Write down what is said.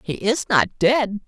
He is not dead.